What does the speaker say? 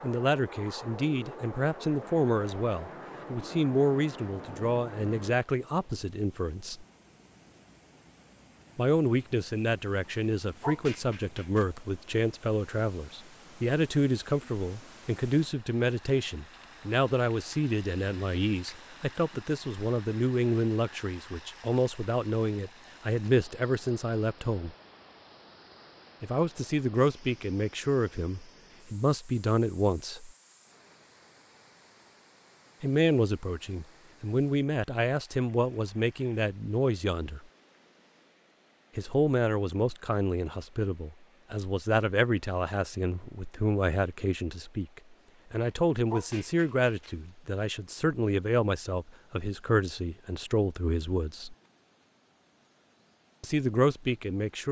In the latter case, indeed, and perhaps in the former as well, it would seem more reasonable to draw an exactly opposite inference. My own weakness in that direction is a frequent subject of mirth with chance fellow travelers. The attitude is comfortable and conducive to meditation. Now that I was seated and at my ease, I felt that this was one of the New England luxuries which, almost without knowing it, I had missed ever since I left home. If I was to see the grosbeak and make sure of him, it must be done at once. A man was approaching, and when we met, I asked him what was making that noise yonder. His whole manner was most kindly and hospitable, as was that of every Tallahassean with whom I had occasion to speak, and I told him with sincere gratitude that I should certainly avail myself of his courtesy and stroll through his woods. See the grosbeak and make sure